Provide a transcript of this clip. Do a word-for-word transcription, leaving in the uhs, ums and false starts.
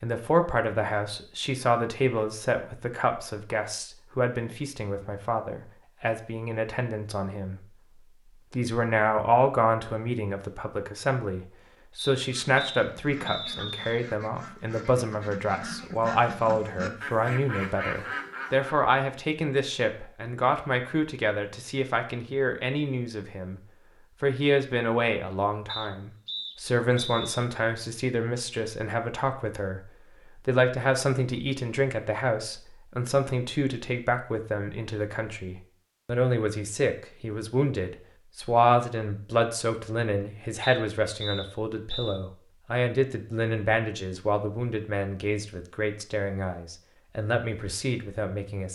In the forepart of the house she saw the tables set with the cups of guests who had been feasting with my father, as being in attendance on him. These were now all gone to a meeting of the public assembly, so she snatched up three cups and carried them off in the bosom of her dress, while I followed her, for I knew no better. Therefore I have taken this ship, and got my crew together to see if I can hear any news of him, for he has been away a long time. Servants want sometimes to see their mistress and have a talk with her. They like to have something to eat and drink at the house, and something too to take back with them into the country. Not only was he sick, he was wounded. Swathed in blood-soaked linen, his head was resting on a folded pillow. I undid the linen bandages while the wounded man gazed with great staring eyes, and let me proceed without making a